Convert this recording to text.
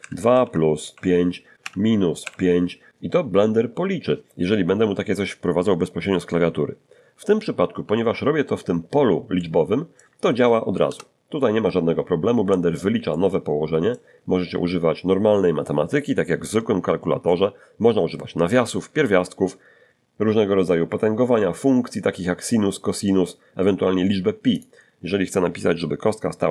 2 plus 5 minus 5 i to Blender policzy, jeżeli będę mu takie coś wprowadzał bezpośrednio z klawiatury. W tym przypadku, ponieważ robię to w tym polu liczbowym, to działa od razu. Tutaj nie ma żadnego problemu, Blender wylicza nowe położenie. Możecie używać normalnej matematyki, tak jak w zwykłym kalkulatorze. Można używać nawiasów, pierwiastków, różnego rodzaju potęgowania, funkcji takich jak sinus, cosinus, ewentualnie liczbę pi. Jeżeli chcę napisać, żeby kostka stała